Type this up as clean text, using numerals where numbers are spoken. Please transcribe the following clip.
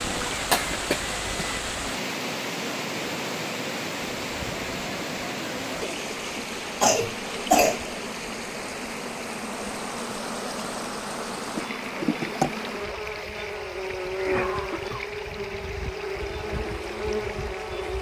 (no speech)